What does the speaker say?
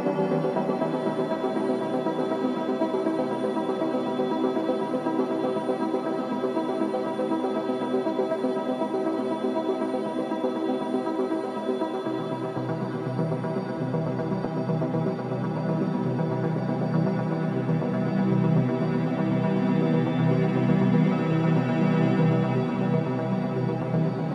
(no speech)